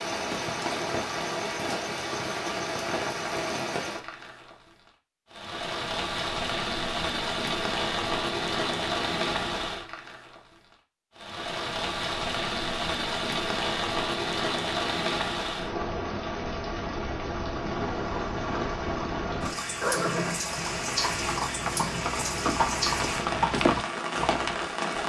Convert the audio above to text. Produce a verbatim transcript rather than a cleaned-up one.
(no speech)